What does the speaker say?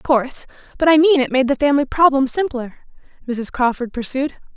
course, but I mean it made the family problem simpler," Mrs. Crawford pursued.